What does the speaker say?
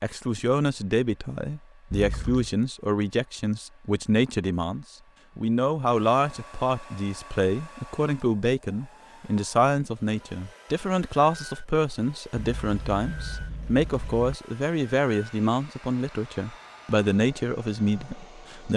exclusiones debitae, the exclusions or rejections which nature demands, we know how large a part these play, according to Bacon, in the science of nature. Different classes of persons at different times make of course very various demands upon literature, by the nature of its medium.